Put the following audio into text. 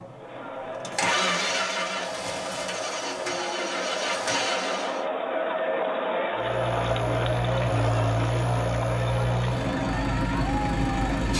(no speech)